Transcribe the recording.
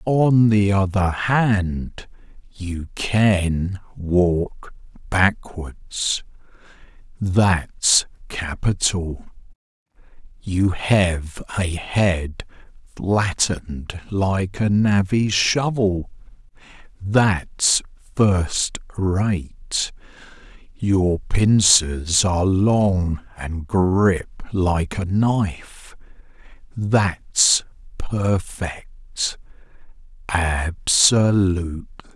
On the other hand, you can walk backwards. That's capital. You have a head flattened like a navvy's shovel. That's first rate. Your pincers are long and grip like a knife. That's perfect. Absolute.